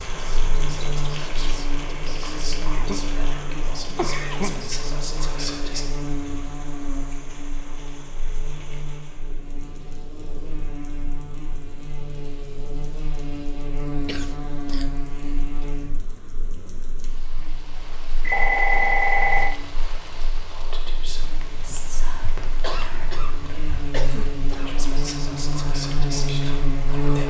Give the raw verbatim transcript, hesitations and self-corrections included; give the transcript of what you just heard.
(no speech)